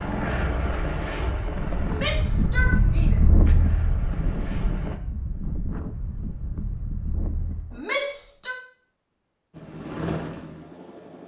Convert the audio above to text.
Mr. Eden! Mr.